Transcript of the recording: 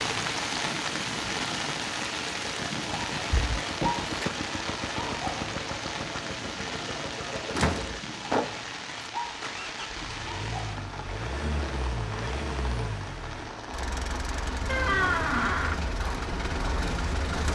(no speech)